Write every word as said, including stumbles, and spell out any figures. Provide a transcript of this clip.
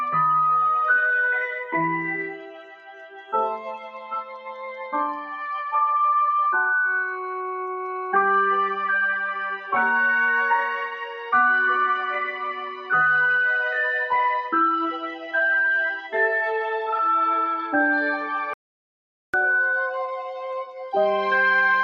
(no speech)